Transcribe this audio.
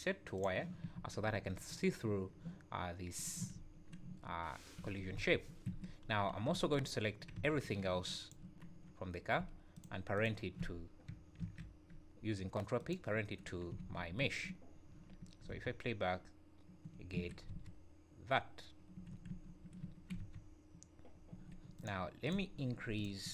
set to wire so that I can see through this collision shape. Now I'm also going to select everything else from the car and parent it to, using Ctrl P, parent it to my mesh. So if I play back, you get that. Now let me increase